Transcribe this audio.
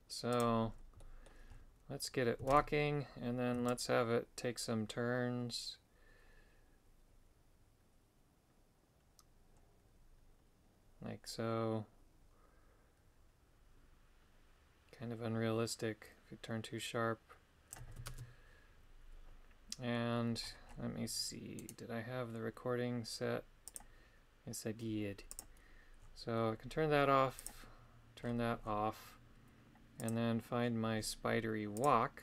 So let's get it walking, and then let's have it take some turns. Like so. Kind of unrealistic if you turn too sharp. And let me see, did I have the recording set? Yes, I did. So I can turn that off, turn that off, and then find my spidery walk.